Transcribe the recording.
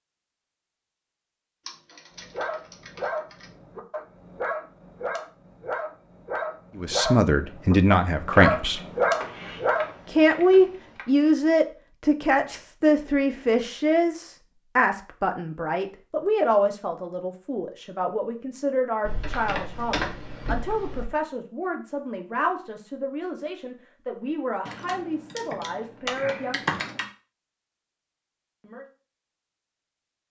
He was smothered and did not have cramps. Can't we use it to catch the 3 fishes? Asked Button Bright. But we had always felt a little foolish about what we considered our childish hobby, until the professor's words suddenly roused us to the realization that we were a highly civilized pair of young